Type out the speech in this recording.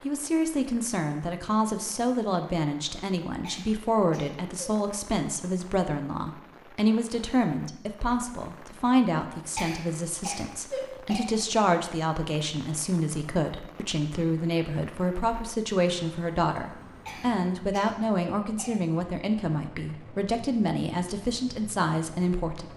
He was seriously concerned that a cause of so little advantage to anyone should be forwarded at the sole expense of his brother-in-law, and he was determined, if possible, to find out the extent of his assistance, and to discharge the obligation as soon as he could, searching through the neighborhood for a proper situation for her daughter, and, without knowing or considering what their income might be, rejected many as deficient in size and importance.